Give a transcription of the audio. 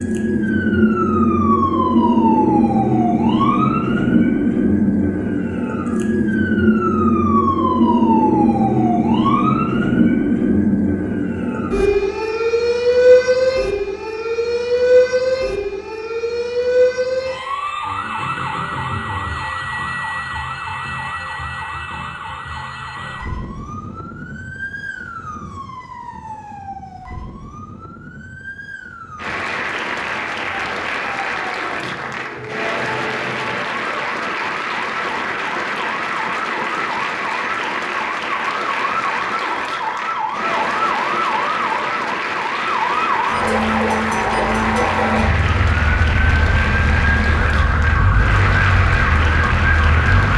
(no speech)